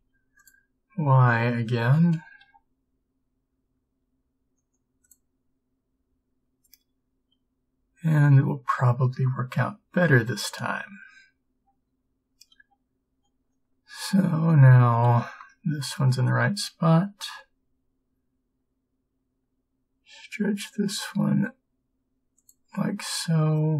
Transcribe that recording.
Y again. And it will probably work out better this time. So now this one's in the right spot. Stretch this one like so.